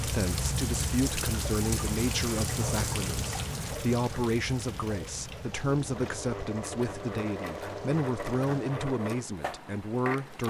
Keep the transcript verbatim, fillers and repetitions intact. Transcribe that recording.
Thence, to dispute concerning the nature of the sacraments, the operations of grace, the terms of acceptance with the deity, men were thrown into amazement and were, during